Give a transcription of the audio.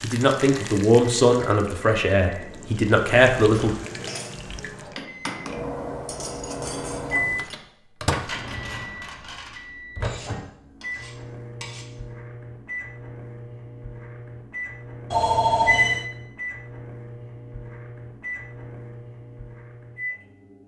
He did not think of the warm sun and of the fresh air. He did not care for the little...